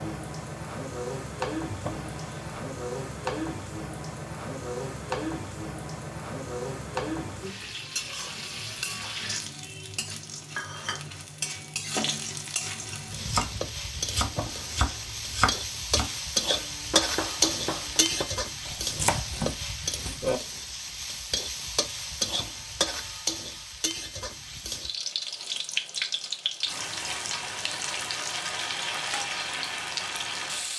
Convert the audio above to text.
(no speech)